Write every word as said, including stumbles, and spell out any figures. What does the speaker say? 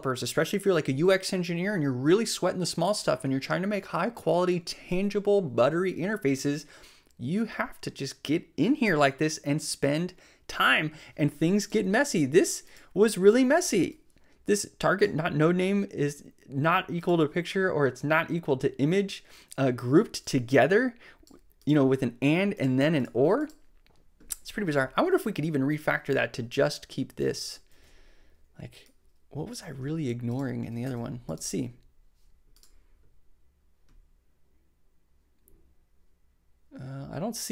especially if you're like a U X engineer and you're really sweating the small stuff and you're trying to make high quality, tangible, buttery interfaces, you have to just get in here like this and spend time, and things get messy. This was really messy. This target not node name is not equal to picture, or it's not equal to image uh, grouped together, you know, with an and and then an or. It's pretty bizarre. I wonder if we could even refactor that to just keep this. Like, what was I really ignoring in the other one? Let's see. Uh, I don't see